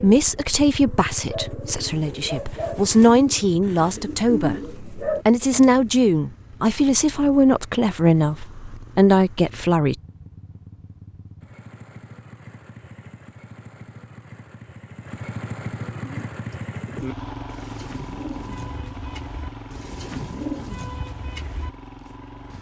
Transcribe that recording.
Miss Octavia Bassett, said her ladyship, was 19 last October, and it is now June. I feel as if I were not clever enough, and I get flurried.